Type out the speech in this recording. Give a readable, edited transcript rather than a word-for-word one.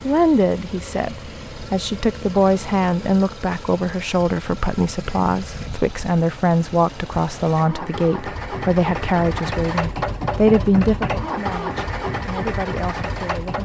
"Splendid," he said, as she took the boy's hand and looked back over her shoulder for Putney's applause. Twix and their friends walked across the lawn to the gate, where they had carriages waiting. They'd have been difficult to manage, and everybody else was clearly looking